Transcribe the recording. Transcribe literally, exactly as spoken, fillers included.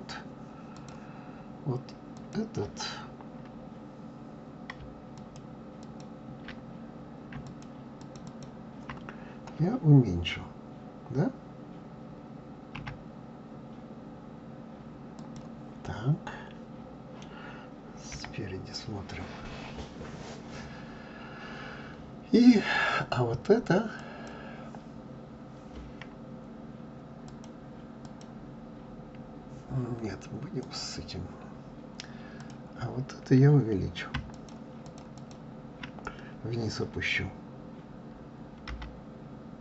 вот этот. Я уменьшил, да? Так. Спереди смотрим. И, а вот это нет, будем с этим. А вот это я увеличу. Вниз опущу.